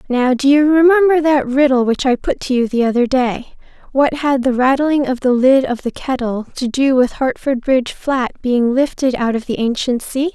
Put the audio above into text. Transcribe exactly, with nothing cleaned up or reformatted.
Now, do you remember that riddle which I put to you the other day? What had the rattling of the lid of the kettle to do with Hartford Bridge Flat being lifted out of the ancient sea?